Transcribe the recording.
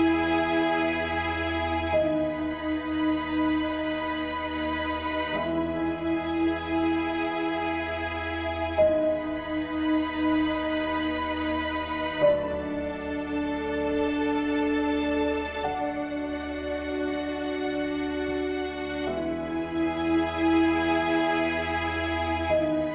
(no speech)